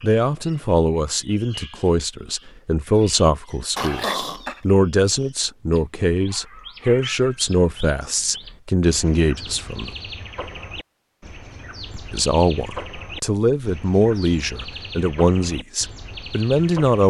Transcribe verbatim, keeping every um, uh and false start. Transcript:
They often follow us even to cloisters and philosophical schools. Nor deserts, nor caves, hair shirts, nor fasts can disengage us from them. Is all one, to live at more leisure and at one's ease. But men do not